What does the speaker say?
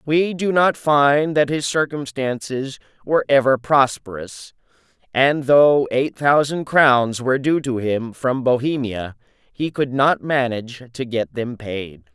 we do not find that his circumstances were ever prosperous, and though 8,000 crowns were due to him from Bohemia, he could not manage to get them paid.